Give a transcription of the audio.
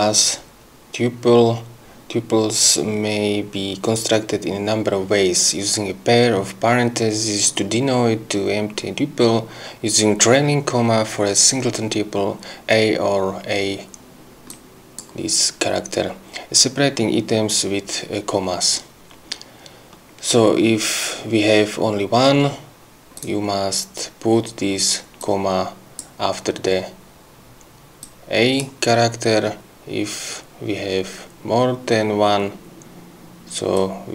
as tuples may be constructed in a number of ways, using a pair of parentheses to denote to empty a tuple, using trailing comma for a singleton tuple A or A, this character, separating items with commas. So if we have only one, you must put this comma after the A character. If we have more than one, so